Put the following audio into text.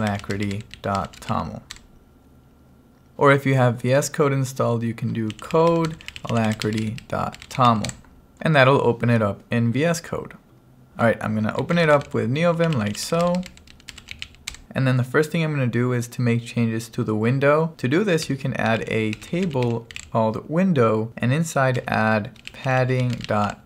alacrity.toml. Or if you have VS Code installed, you can do code alacrity.toml, and that'll open it up in VS Code. Alright, I'm going to open it up with NeoVim like so. And then the first thing I'm going to do is to make changes to the window. To do this, you can add a table called window, and inside add padding.text.